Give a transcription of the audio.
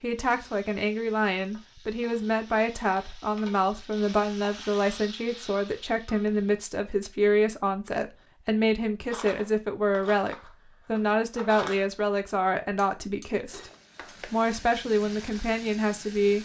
He attacked like an angry lion, but he was met by a tap on the mouth from the button of the licentiate's sword that checked him in the midst of his furious onset, and made him kiss it as if it were a relic, though not as devoutly as relics are and ought to be kissed, more especially when the companion has to be